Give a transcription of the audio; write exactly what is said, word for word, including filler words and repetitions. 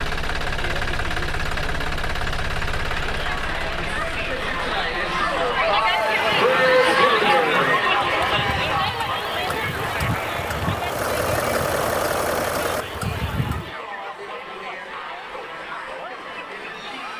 (no speech)